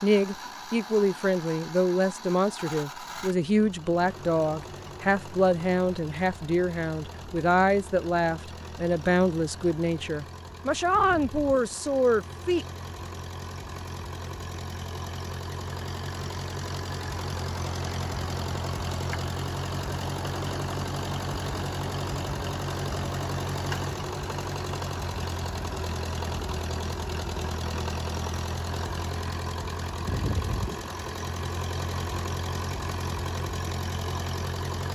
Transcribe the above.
Nig, equally friendly, though less demonstrative, was a huge black dog, half bloodhound and half deerhound, with eyes that laughed and a boundless good nature. "Mashan, poor sore feet!"